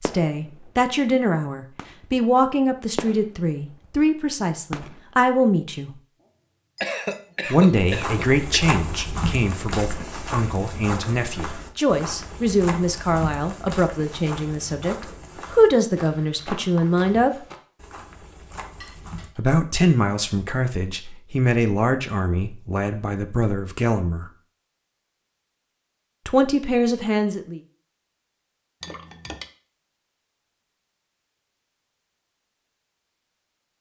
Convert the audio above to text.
Stay, that's your dinner hour. Be walking up the street at 3 precisely. I will meet you. One day a great change came for both uncle and nephew. Joyce, resumed Miss Carlyle, abruptly changing the subject, who does the governess put you in mind of? About 10 miles from Carthage he met a large army led by the brother of Gelimer. 20 pairs of hands at least.